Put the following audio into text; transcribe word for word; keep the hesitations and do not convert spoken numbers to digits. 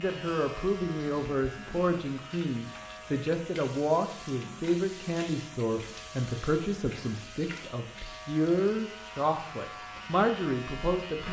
that her approvingly over his porridge and cream, suggested a walk to his favorite candy store and the purchase of some sticks of pure chocolate. Marjorie proposed a